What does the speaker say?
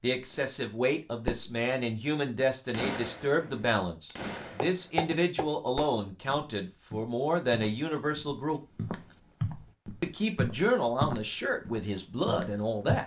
The excessive weight of this man in human destiny disturbed the balance. This individual alone counted for more than a universal group. To keep a journal on the shirt with his blood and all that.